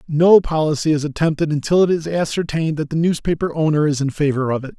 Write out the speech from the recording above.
No policy is attempted until it is ascertained that the newspaper owner is in favor of it.